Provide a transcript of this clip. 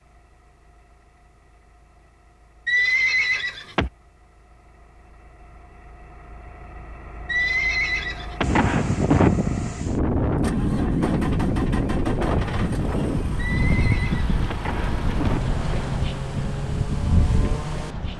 (no speech)